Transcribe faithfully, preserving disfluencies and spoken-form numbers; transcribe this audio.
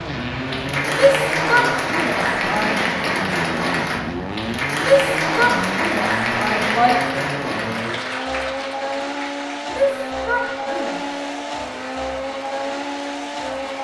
(no speech)